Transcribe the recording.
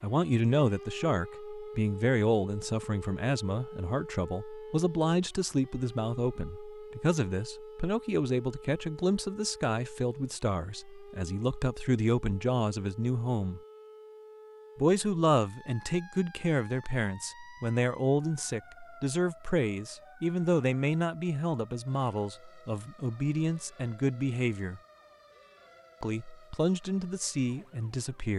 I want you to know that the shark, being very old and suffering from asthma and heart trouble, was obliged to sleep with his mouth open. Because of this, Pinocchio was able to catch a glimpse of the sky filled with stars as he looked up through the open jaws of his new home. Boys who love and take good care of their parents when they are old and sick deserve praise, even though they may not be held up as models of obedience and good behavior. Plunged into the sea and disappeared.